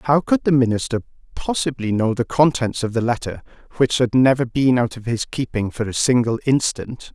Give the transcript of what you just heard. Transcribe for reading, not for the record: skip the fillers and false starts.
How could the minister possibly know the contents of the letter, which had never been out of his keeping for a single instant?